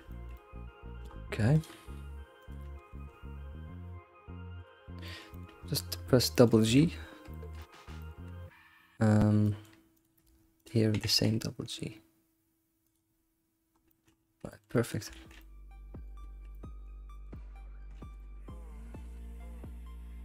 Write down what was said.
Okay. Just press double G. Here the same double G. Right, perfect.